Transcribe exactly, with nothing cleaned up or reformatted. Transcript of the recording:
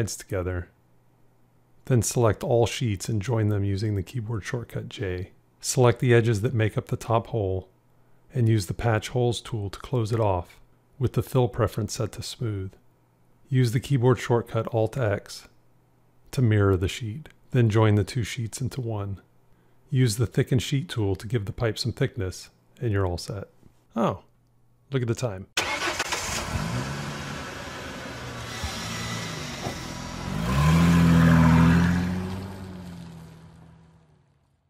together. Then select all sheets and join them using the keyboard shortcut J. Select the edges that make up the top hole and use the Patch Holes tool to close it off with the fill preference set to smooth. Use the keyboard shortcut Alt X to mirror the sheet, then join the two sheets into one. Use the Thicken Sheet tool to give the pipe some thickness, and you're all set. Oh, look at the time.